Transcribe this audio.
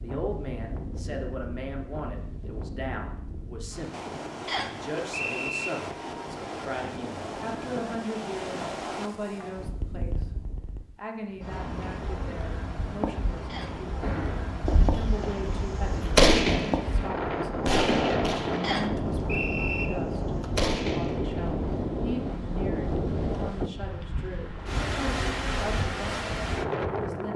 The old man said that what a man wanted, it was down, was simple. And the judge said it was so. So he cried again. After 100 years, nobody knows the place. Agony not enacted there, motionless as before. The tumbleweed too heavy, stopped and was put on the dust, on the shelf. He near it, on the shutters drew.